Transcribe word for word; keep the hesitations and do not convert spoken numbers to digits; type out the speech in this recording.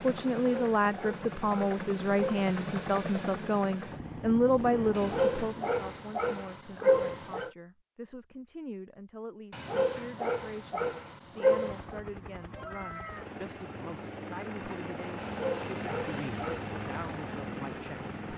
Fortunately the lad gripped the pommel with his right hand as he felt himself going, and little by little he pulled himself once more to an upright posture. This was continued until at length, in sheer desperation, the animal started again to run. Just above the side of his little face, he took back the wheels, and down he fell to my chest.